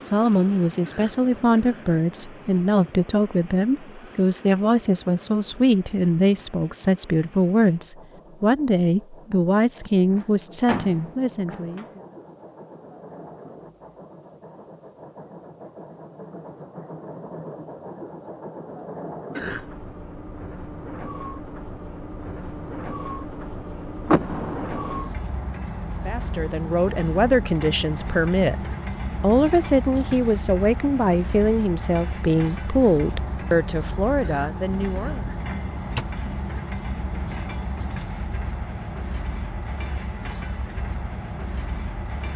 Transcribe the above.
Solomon was especially fond of birds and loved to talk with them because their voices were so sweet and they spoke such beautiful words. One day, the wise king was chatting pleasantly. Faster than road and weather conditions permit. All of a sudden, he was awakened by feeling himself being pulled to Florida than New Orleans.